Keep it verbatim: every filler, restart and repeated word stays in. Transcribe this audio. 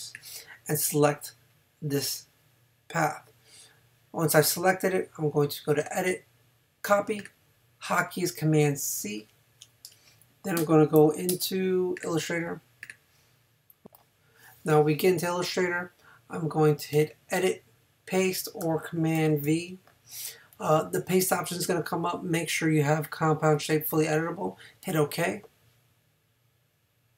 and select this path. Once I've selected it, I'm going to go to Edit, Copy, Hotkey is Command C. Then I'm going to go into Illustrator. Now we get into Illustrator. I'm going to hit Edit, Paste, or Command V. Uh, the paste option is going to come up. Make sure you have compound shape fully editable. Hit OK.